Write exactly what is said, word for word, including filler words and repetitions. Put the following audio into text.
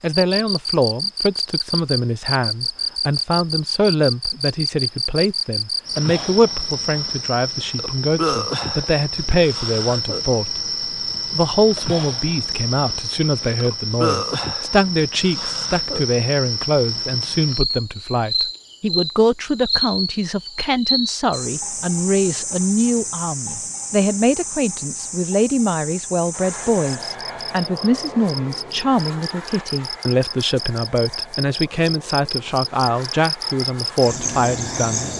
As they lay on the floor, Fritz took some of them in his hand, and found them so limp that he said he could plait them, and make a whip for Frank to drive the sheep and goats with, but they had to pay for their want of thought. The whole swarm of bees came out as soon as they heard the noise, stung their cheeks, stuck to their hair and clothes, and soon put them to flight. He would go through the counties of Kent and Surrey and raise a new army. They had made acquaintance with Lady Myri's well-bred boys, and with Missus Norman's charming little Kitty, and left the ship in our boat, and as we came in sight of Shark Isle, Jack, who was on the fort, fired his gun.